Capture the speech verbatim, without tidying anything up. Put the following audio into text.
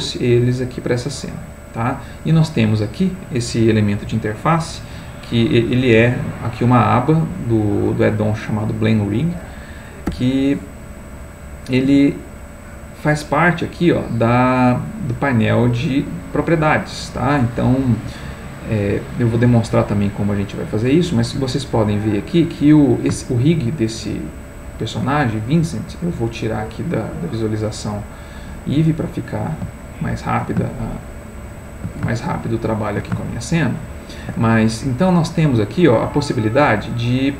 eles aqui para essa cena, tá? E nós temos aqui esse elemento de interface, que ele é aqui uma aba do, do add-on chamado Blend Rig, que ele faz parte aqui, ó, da, do painel de propriedades, tá? Então, é, eu vou demonstrar também como a gente vai fazer isso, mas vocês podem ver aqui que o, esse, o rig desse personagem, Vincent, eu vou tirar aqui da, da visualização Eevee para ficar mais rápida, mais rápido o trabalho aqui com a minha cena. Mas então nós temos aqui, ó, a possibilidade de